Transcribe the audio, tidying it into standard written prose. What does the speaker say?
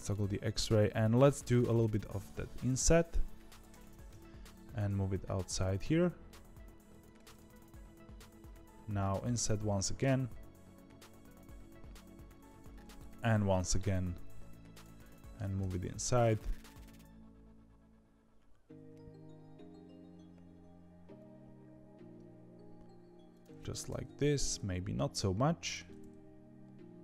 toggle the X-ray, and let's do a little bit of that inset and move it outside here. Now inset once again, and once again, and move it inside. Just like this, maybe not so much.